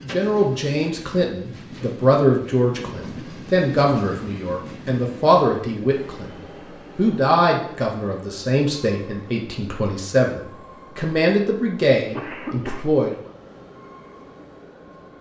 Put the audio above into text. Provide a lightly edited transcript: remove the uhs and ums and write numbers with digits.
General James Clinton, the brother of George Clinton, then governor of New York, and the father of DeWitt Clinton, who died governor of the same state in 1827, commanded the brigade employed